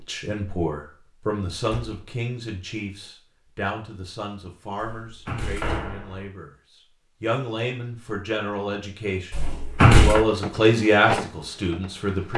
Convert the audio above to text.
Rich and poor, from the sons of kings and chiefs, down to the sons of farmers, tradesmen, and laborers. Young laymen for general education, as well as ecclesiastical students for the